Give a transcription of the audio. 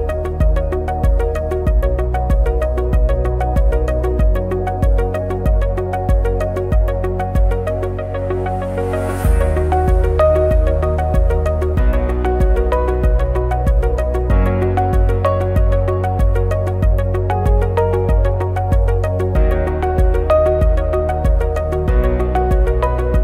(no speech)